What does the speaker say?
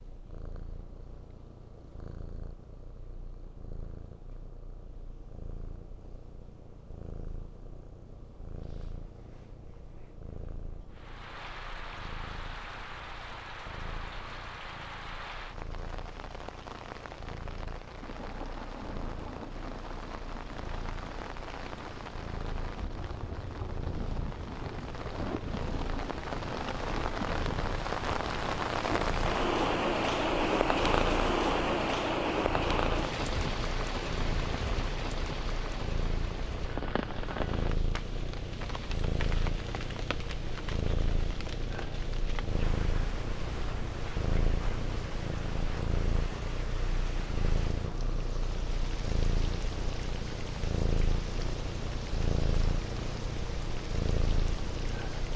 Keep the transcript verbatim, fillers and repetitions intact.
(no speech)